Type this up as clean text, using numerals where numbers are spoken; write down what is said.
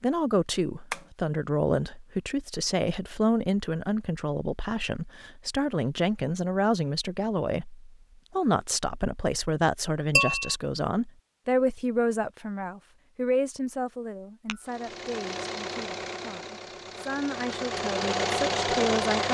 "Then I'll go too," thundered Roland, who, truth to say, had flown into an uncontrollable passion, startling Jenkins and arousing Mr. Galloway. "I'll not stop in a place where that sort of injustice goes on." Therewith he rose up from Ralph, who raised himself a little, and sat up dazed and feeble. "Son, I shall tell thee that such tales I